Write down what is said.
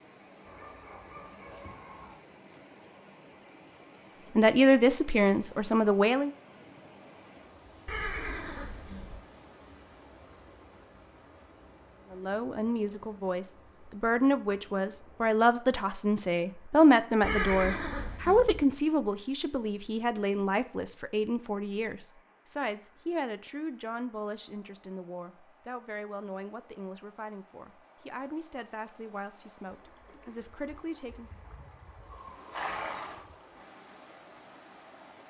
And that either this appearance or some of the wailing in a low, unmusical voice, the burden of which was, "For I loves the tossin sae," Bell met them at the door. How was it conceivable he should believe he had lain lifeless for 48 years? Besides, he had a true John Bullish interest in the war, without very well knowing what the English were fighting for. He eyed me steadfastly whilst he smoked, as if critically taking